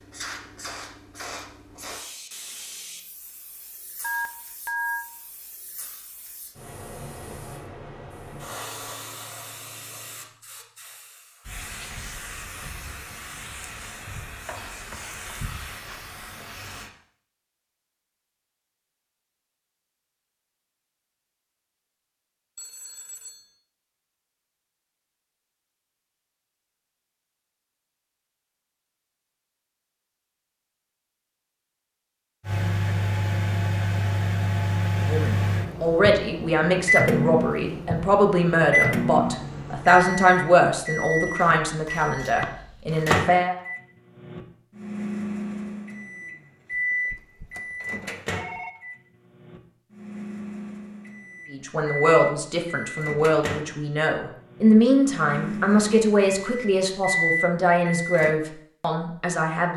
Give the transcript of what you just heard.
Already, we are mixed up in robbery and probably murder, but 1,000 times worse than all the crimes in the calendar, in an affair. When the world was different from the world which we know. In the meantime, I must get away as quickly as possible from Diana's Grove, as I have